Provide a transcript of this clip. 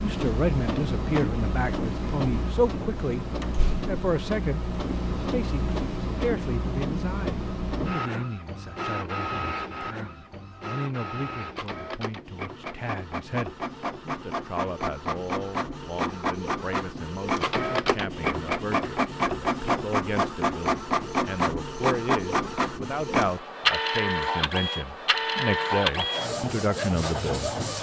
Mr. Redman disappeared from the back of his pony so quickly that for a second, Stacy scarcely believed his eyes. One of the Indians that shot away from his companion, running obliquely toward the point to which Tad was headed. Mr. Trollope has all been the bravest and most efficient champion of virtue. People against it will, and the report is, without doubt, a famous invention. Next day, introduction of the bill.